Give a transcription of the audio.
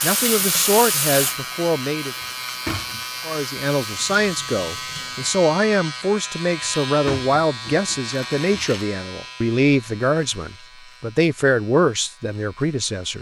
Nothing of the sort has before made it as far as the annals of science go, and so I am forced to make some rather wild guesses at the nature of the animal. Relieved the guardsmen, but they fared worse than their predecessors.